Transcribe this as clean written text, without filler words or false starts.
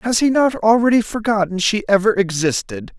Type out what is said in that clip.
Has he not already forgotten she ever existed?